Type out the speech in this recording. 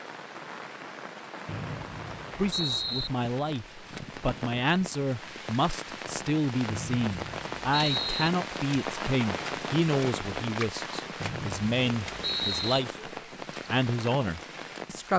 freezes with my life, but my answer must still be the same. I cannot be its king. He knows what he risks, his men, his life, and his honor.